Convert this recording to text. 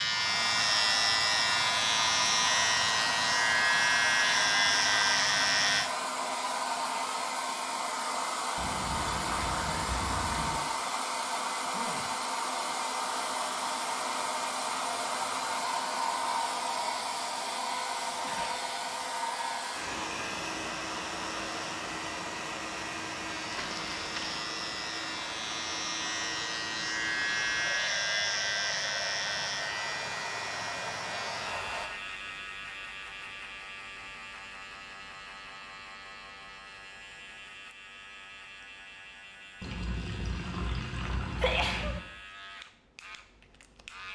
(no speech)